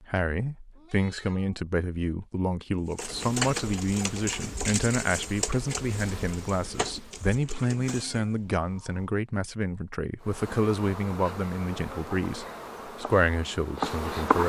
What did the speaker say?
Harry, things coming into better view the longer he looked so much of the Union position, and Turner Ashby presently handed him the glasses. Then he plainly discerned the guns and a great mass of infantry, with the colours waving above them in the gentle breeze. Squaring his shields and looking for